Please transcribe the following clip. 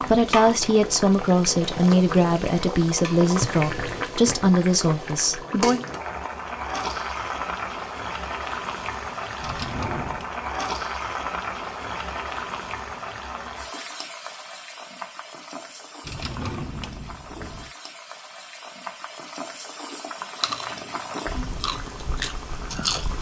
But at last he had swum across it and made a grab at a piece of Liz's frock just under the surface. Good boy.